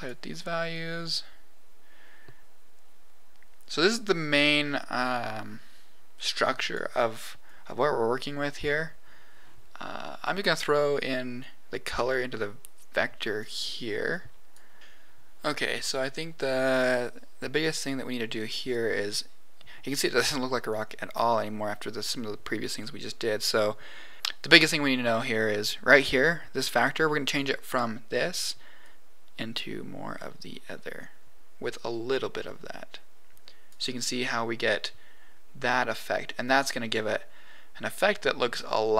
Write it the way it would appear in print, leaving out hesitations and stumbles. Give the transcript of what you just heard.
play with these values. So this is the main structure of what we're working with here. I'm just going to throw in the color into the vector here. Okay, so I think the biggest thing that we need to do here is, you can see it doesn't look like a rock at all anymore after some of the previous things we just did. So the biggest thing we need to know here is right here, this factor, we're going to change it from this into more of the other with a little bit of that. So you can see how we get that effect, and that's going to give it an effect that looks a lot